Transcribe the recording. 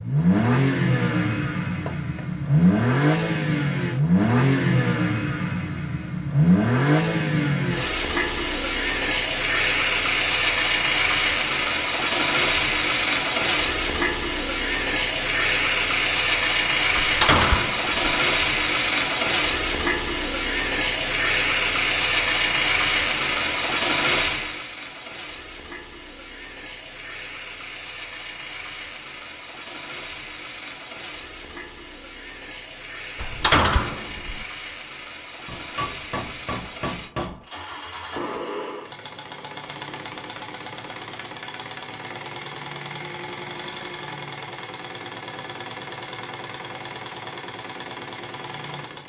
(no speech)